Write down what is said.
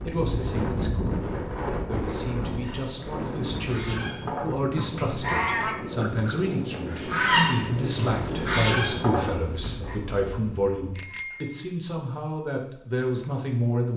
It was the same at school, where he seemed to be just one of those children who are distrusted, sometimes ridiculed, and even disliked by the schoolfellows of the Typhoon Volume. It seemed somehow that there was nothing more in the